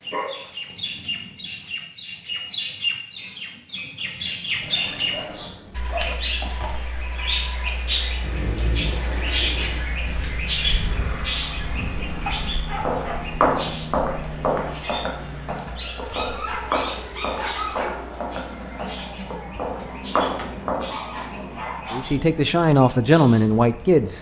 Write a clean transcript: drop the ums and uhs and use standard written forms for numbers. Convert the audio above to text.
You take the shine off the gentleman in white kids.